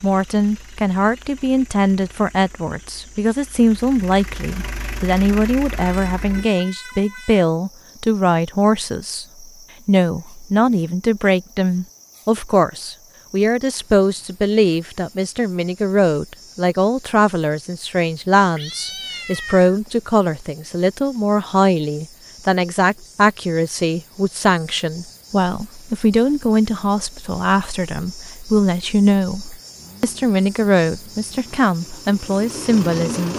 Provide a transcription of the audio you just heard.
Morton can hardly be intended for Edwards because it seems unlikely that anybody would ever have engaged Big Bill to ride horses. No, not even to break them. Of course, we are disposed to believe that Mr. Minnigerode, like all travellers in strange lands, is prone to colour things a little more highly than exact accuracy would sanction. Well, if we don't go into hospital after them, we'll let you know. Mr. Minnigerode, Mr. Camp employs symbolism